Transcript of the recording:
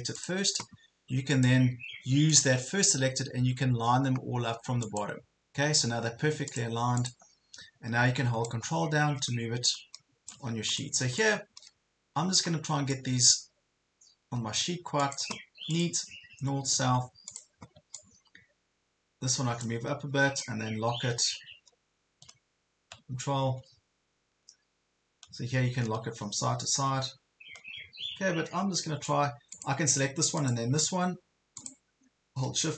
it first, you can then use that first selected and you can line them all up from the bottom. Okay, so now they're perfectly aligned, and now you can hold Control down to move it on your sheet. So here, I'm just going to try and get these on my sheet quite neat, north, south. This one I can move up a bit and then lock it, Control. So here you can lock it from side to side. Okay, but I'm just going to try, I can select this one and then this one, hold Shift